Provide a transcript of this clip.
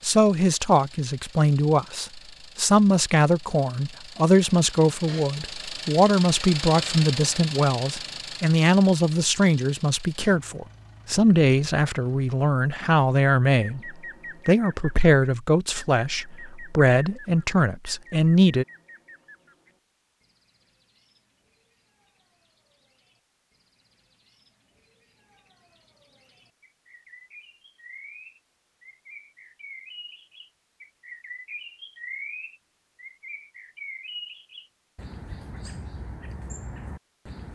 So his talk is explained to us. Some must gather corn, others must go for wood, water must be brought from the distant wells, and the animals of the strangers must be cared for. Some days after we learn how they are made, they are prepared of goat's flesh, bread, and turnips, and kneaded.